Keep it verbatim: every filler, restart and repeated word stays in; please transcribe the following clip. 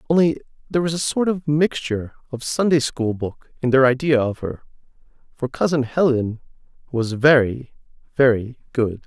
Only there was a sort of mixture of Sunday school book in their idea of her, for Cousin Helen was very, very good.